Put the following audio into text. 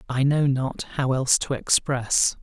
I know not how else to express.